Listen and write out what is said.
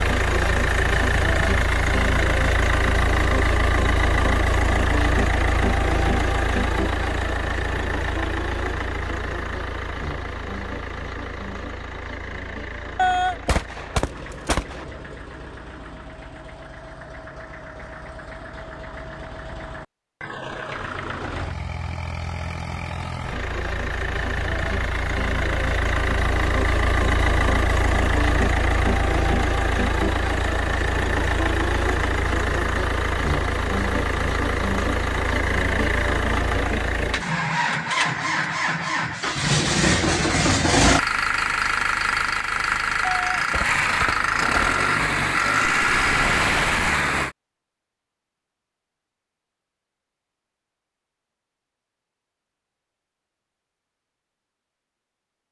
(no speech)